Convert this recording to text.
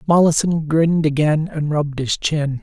Mollison grinned again and rubbed his chin.